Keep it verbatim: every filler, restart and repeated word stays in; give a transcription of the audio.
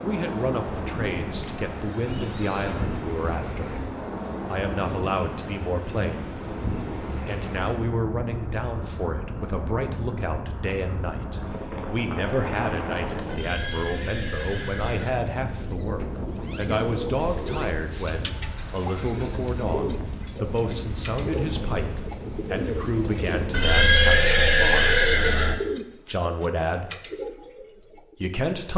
We had run up the trades to get the wind of the island we were after. I am not allowed to be more plain. And now we were running down for it with a bright lookout day and night. We never had a night at the Admiral Benbow when I had half the work, and I was dog-tired when, a little before dawn, the boatswain sounded his pipe, and the crew began to man the capstan bars. John would add, "You can't